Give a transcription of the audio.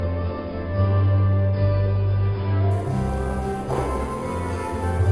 (no speech)